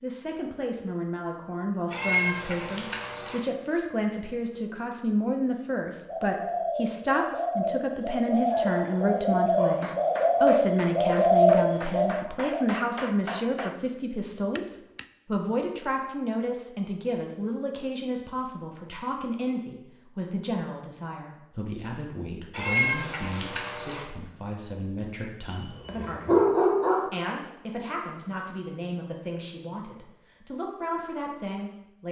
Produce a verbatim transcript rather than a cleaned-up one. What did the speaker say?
The second place, murmured Malicorn while scrawling his paper, which at first glance appears to cost me more than the first, but he stopped and took up the pen in his turn and wrote to Montalais. Oh, said Manicamp, laying down the pen, a place in the house of Monsieur for fifty pistoles? To avoid attracting notice and to give as little occasion as possible for talk and envy was the general desire. Till the added weight would only be six point five seven metric ton of an article. And, if it happened not to be the name of the thing she wanted, to look round for that thing,